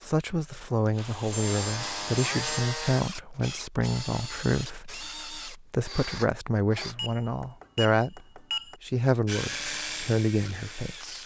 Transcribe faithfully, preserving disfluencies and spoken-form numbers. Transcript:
Such was the flowing of the holy river that issued from the fount whence springs all truth. This put to rest my wishes one and all. Thereat she heavenward turned again her face.